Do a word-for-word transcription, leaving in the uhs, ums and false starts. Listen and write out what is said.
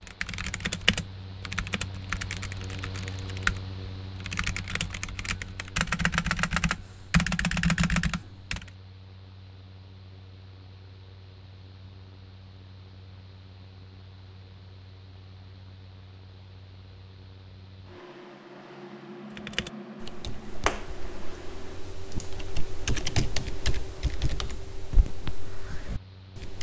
(no speech)